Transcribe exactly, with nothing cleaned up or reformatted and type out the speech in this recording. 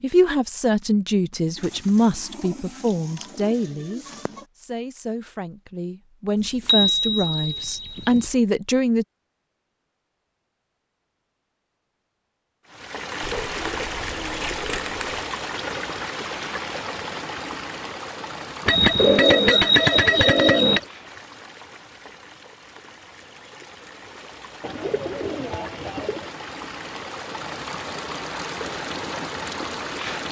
If you have certain duties which must be performed daily, say so frankly when she first arrives, and see that during the